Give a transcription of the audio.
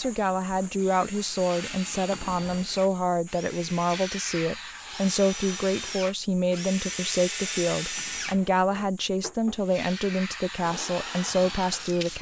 Sir Galahad drew out his sword, and set upon them so hard that it was marvel to see it, and so through great force he made them to forsake the field. And Galahad chased them till they entered into the castle, and so passed through the